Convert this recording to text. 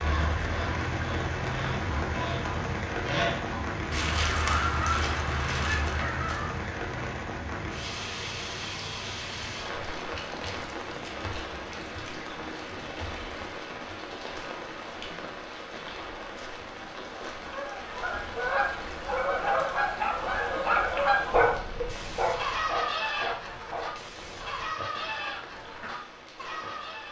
(no speech)